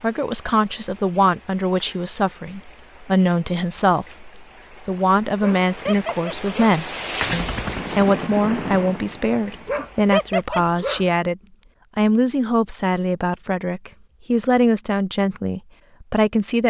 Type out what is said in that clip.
Margaret was conscious of the want under which he was suffering, unknown to himself, the want of a man's intercourse with men. "And what's more, I won't be spared." Then after a pause she added, "I am losing hope sadly about Frederick. He is letting us down gently, but I can see that